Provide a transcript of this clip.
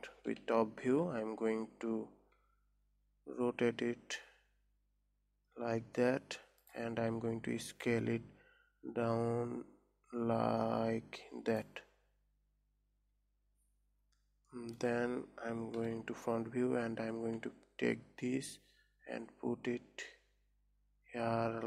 with top view. I'm going to rotate it like that, and I'm going to scale it down like that. Then I'm going to front view, and I'm going to take this and put it here